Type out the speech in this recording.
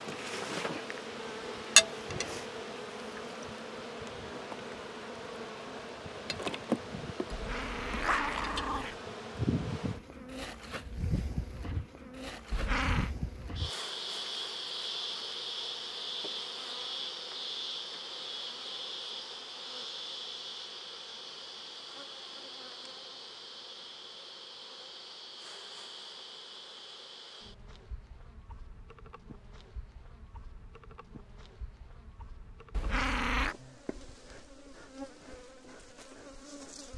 (no speech)